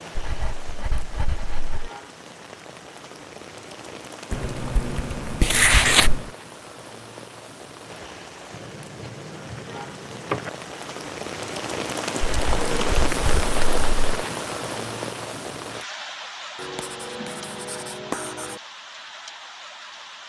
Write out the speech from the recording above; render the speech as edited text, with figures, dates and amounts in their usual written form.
(no speech)